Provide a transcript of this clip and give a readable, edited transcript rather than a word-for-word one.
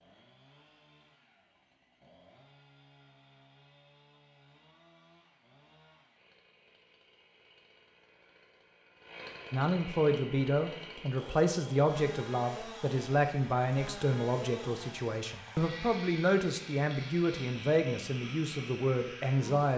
An unemployed libido and replaces the object of love that is lacking by an external object or situation. You have probably noticed the ambiguity and vagueness in the use of the word anxiety.